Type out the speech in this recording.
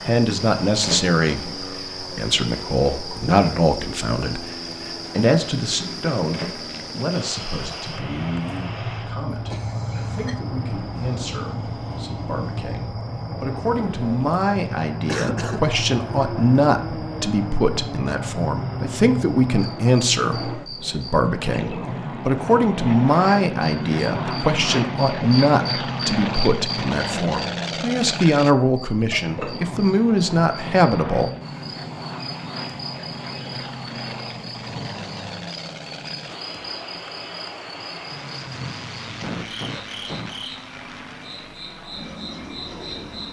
"Hand is not necessary," answered Nicole, not at all confounded. "And as to the stone, let us suppose it to be a comet. I think that we can answer," said Barbicane. "But according to my idea, the question ought not to be put in that form." "I think that we can answer," said Barbicane. "But according to my idea, the question ought not to be put in that form. I ask the Honorable Commission, if the moon is not habitable,